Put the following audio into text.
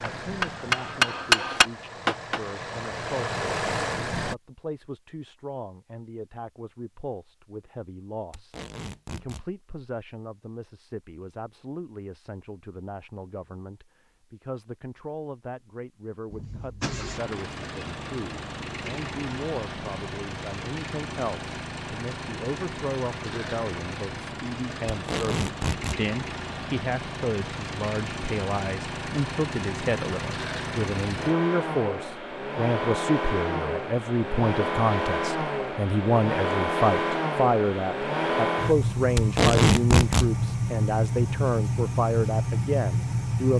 As soon as the national troops reached Vicksburg and assaulted, but the place was too strong and the attack was repulsed with heavy loss. The complete possession of the Mississippi was absolutely essential to the national government because the control of that great river would cut the Confederacy in two and do more, probably, than anything else to make the overthrow of the rebellion both speedy and certain. Then, he half closed his large pale eyes and tilted his head a little. With an inferior force, Grant was superior at every point of contest, and he won every fight. Fired at close range by the Union troops, and as they turned, were fired at again through a